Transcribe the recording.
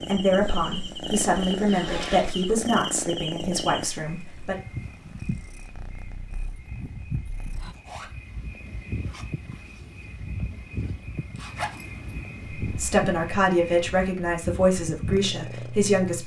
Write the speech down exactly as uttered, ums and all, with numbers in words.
and thereupon he suddenly remembered that he was not sleeping in his wife's room, but... Stepan Arkadyevitch recognized the voices of Grisha, his youngest